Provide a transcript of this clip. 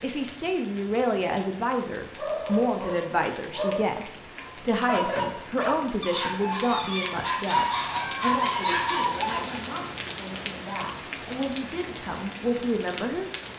If he stayed with Euralia as advisor, more than advisor, she guessed, to Hyacinth, her own position would not be in much doubt. And actually, too, it might be months before he came back. And when he did come, would he remember her?